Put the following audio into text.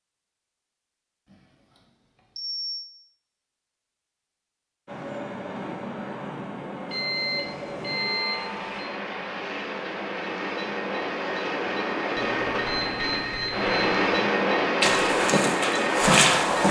(no speech)